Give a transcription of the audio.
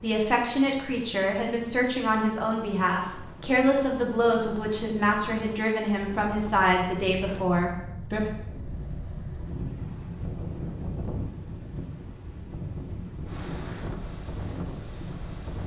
The affectionate creature had been searching on his own behalf, careless of the blows with which his master had driven him from his side the day before. Pip.